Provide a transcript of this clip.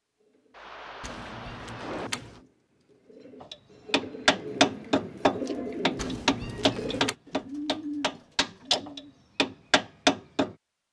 (no speech)